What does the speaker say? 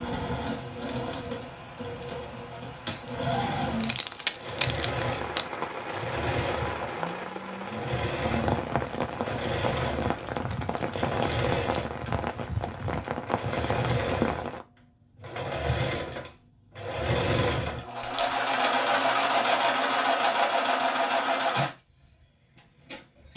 (no speech)